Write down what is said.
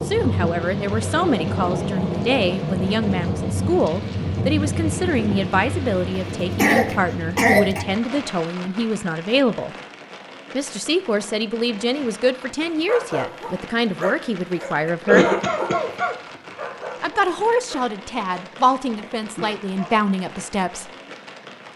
Soon, however, there were so many calls during the day when the young man was in school that he was considering the advisability of taking in a partner who would attend to the towing when he was not available. Mr. Seaforth said he believed Jenny was good for 10 years yet, with the kind of work he would require of her. "I've got a horse," shouted Tad, vaulting the fence lightly and bounding up the steps.